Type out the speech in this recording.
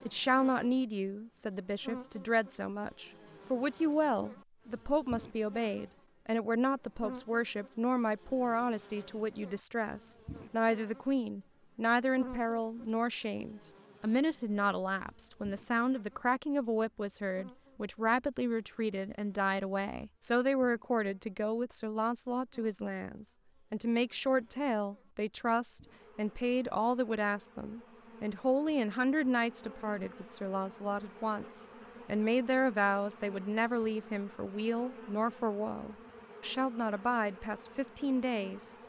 "It shall not need you," said the Bishop, "to dread so much. For wit you well, the Pope must be obeyed, and it were not the Pope's worship nor my poor honesty to wit you distressed, neither the Queen, neither in peril nor shamed." A minute had not elapsed when the sound of the cracking of a whip was heard, which rapidly retreated and died away. So they were accorded to go with Sir Launcelot to his lands, and to make short tale, they trussed and paid all that would ask them, and Holy and 100 knights departed with Sir Launcelot at once, and made their avows they would never leave him for weal nor for woe. "Shalt not abide past 15 days,"